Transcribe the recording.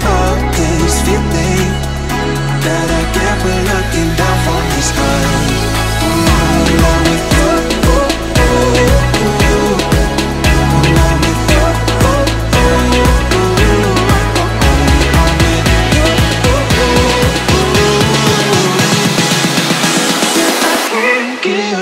all this feeling that I get when looking down from the sky. Along with you, along with you, I can't give